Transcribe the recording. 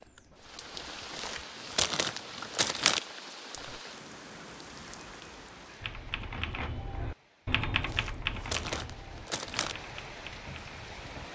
(no speech)